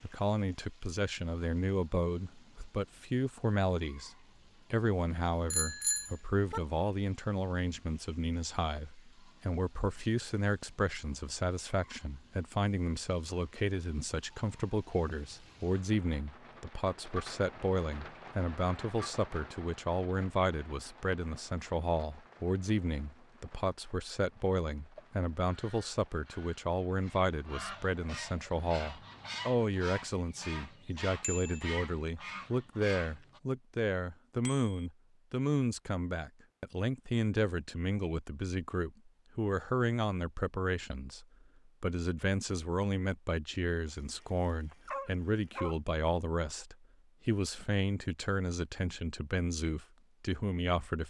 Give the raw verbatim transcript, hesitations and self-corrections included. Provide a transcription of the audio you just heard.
The colony took possession of their new abode with but few formalities. Everyone, however, approved of all the internal arrangements of Nina's hive, and were profuse in their expressions of satisfaction at finding themselves located in such comfortable quarters. Towards evening, the pots were set boiling, and a bountiful supper to which all were invited was spread in the central hall. Towards evening, the pots were set boiling, and a bountiful supper to which all were invited was spread in the central hall. "Oh, Your Excellency," ejaculated the orderly, "look there, look there, the moon, the moon's come back." At length he endeavored to mingle with the busy group, who were hurrying on their preparations, but his advances were only met by jeers and scorn, and ridiculed by all the rest. He was fain to turn his attention to Ben Zoof, to whom he offered a